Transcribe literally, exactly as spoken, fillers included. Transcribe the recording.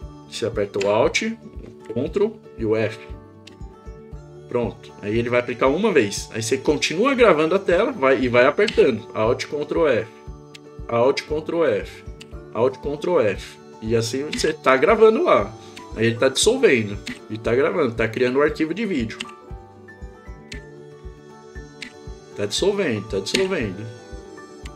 Você aperta o Alt, o Ctrl e o F. Pronto. Aí ele vai aplicar uma vez. Aí você continua gravando a tela vai, e vai apertando. Alt, Ctrl F. Alt, Ctrl F. Alt, Ctrl F. E assim você tá gravando lá. Aí ele tá dissolvendo. E tá gravando. Tá criando um arquivo de vídeo. Tá dissolvendo, tá dissolvendo.